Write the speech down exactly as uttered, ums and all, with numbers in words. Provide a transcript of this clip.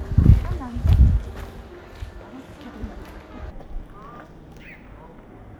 (no speech)